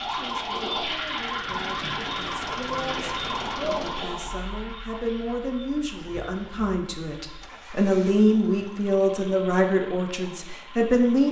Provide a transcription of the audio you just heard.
Yes, I think feeling really bad is because humans, throughout the past summer, have been more than usually unkind to it. And the lean wheat fields and the ragged orchards have been leaning